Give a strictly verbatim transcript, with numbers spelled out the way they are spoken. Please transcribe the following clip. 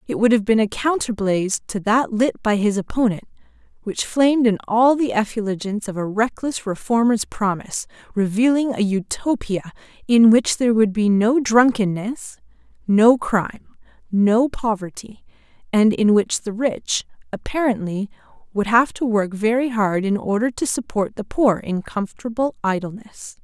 It would have been a counterblaze to that lit by his opponent, which flamed in all the effulgence of a reckless reformer's promise, revealing a utopia in which there would be no drunkenness, no crime, no poverty, and in which the rich, apparently, would have to work very hard in order to support the poor in comfortable idleness.